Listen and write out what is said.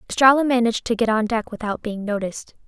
Strala managed to get on deck without being noticed.